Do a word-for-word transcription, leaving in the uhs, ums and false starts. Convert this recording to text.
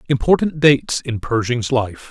Important dates in Pershing's life.